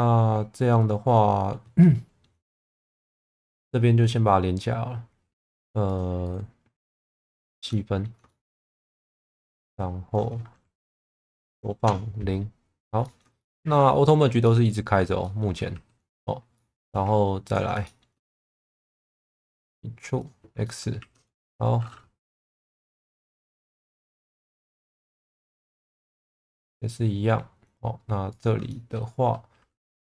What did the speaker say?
那这样的话，这边就先把它连起来好了。细分，然后我放0。好，那 Auto Merge 都是一直开着哦，目前哦，然后再来 Intro X， 好 也是一样哦。那这里的话，